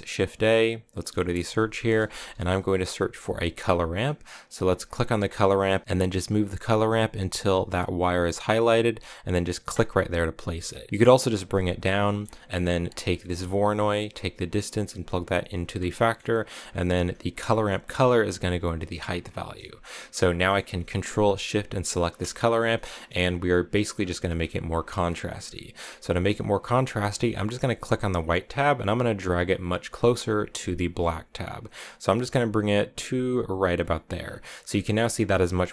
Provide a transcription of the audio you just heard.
Shift A, let's go to the search here, and I'm going to search for a color ramp. So let's click on the color ramp and then just move the color ramp until that wire is highlighted, and then just click right there to place it. You could also just bring it down and then take this Voronoi, take the distance and plug that into the factor, and then the color ramp color is going to go into the height value. So now I can Control Shift and select this color ramp, and we are basically just going to make it more contrasty. So to make it more contrasty, I'm just going to click on the white tab and I'm going to drag it much closer to the black tab. So I'm just going to bring it to right about there. So you can now see that is much